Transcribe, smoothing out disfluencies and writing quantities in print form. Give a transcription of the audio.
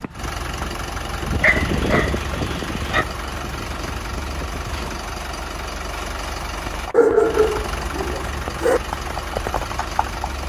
(no speech)